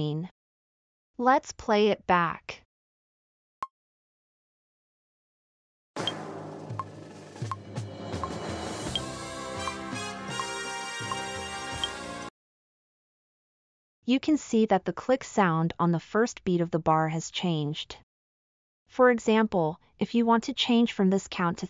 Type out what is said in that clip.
Let's play it back. You can see that the click sound on the first beat of the bar has changed. For example, if you want to change from this count to